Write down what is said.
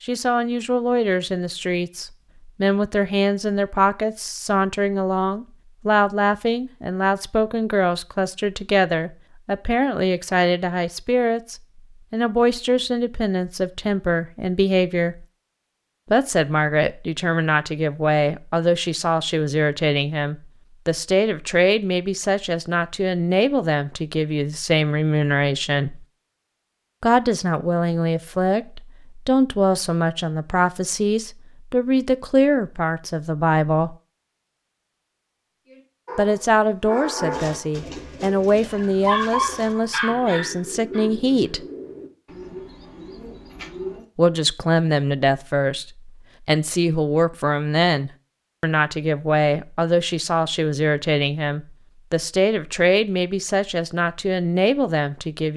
she saw unusual loiterers in the streets, men with their hands in their pockets sauntering along, loud laughing, and loud-spoken girls clustered together, apparently excited to high spirits, and a boisterous independence of temper and behavior. "But," said Margaret, determined not to give way, although she saw she was irritating him, "the state of trade may be such as not to enable them to give you the same remuneration." "God does not willingly afflict. Don't dwell so much on the prophecies, but read the clearer parts of the Bible." "But it's out of doors," said Bessie, "and away from the endless noise and sickening heat." "We'll just clem them to death first, and see who'll work for 'em then." Not to give way, although she saw she was irritating him. "The state of trade may be such as not to enable them to give